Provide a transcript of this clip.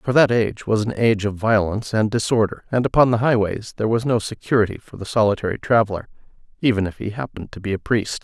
for that age was an age of violence and disorder, and upon the highways there was no security for the solitary traveler, even if he happened to be a priest.